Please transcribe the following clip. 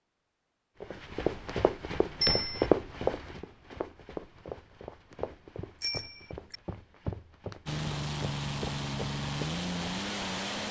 (no speech)